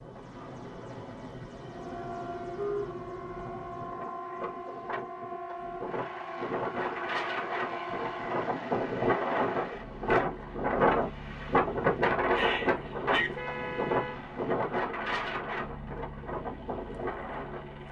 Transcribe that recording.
(no speech)